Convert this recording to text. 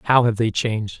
How have they changed?